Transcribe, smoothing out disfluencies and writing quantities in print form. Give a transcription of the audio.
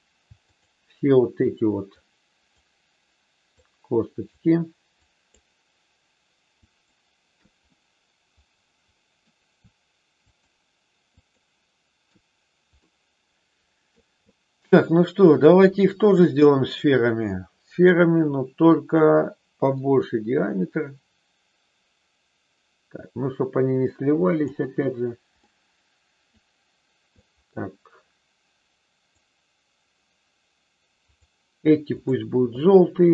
все вот эти вот косточки так, ну что, давайте их тоже сделаем сферами. Сферами, но только побольше диаметр. Так, ну, чтобы они не сливались, опять же. Так. Эти пусть будут желтые.